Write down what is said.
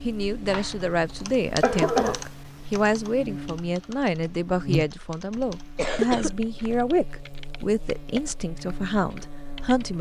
He knew that I should arrive today at 10 o'clock. He was waiting for me at 9 at the Barrière de Fontainebleau. He has been here a week, with the instinct of a hound, hunting